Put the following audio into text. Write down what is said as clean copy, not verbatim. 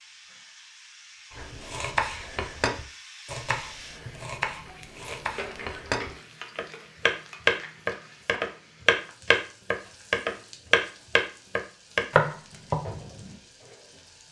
(no speech)